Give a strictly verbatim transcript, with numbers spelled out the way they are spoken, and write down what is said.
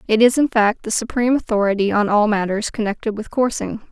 It is in fact the supreme authority on all matters connected with coursing.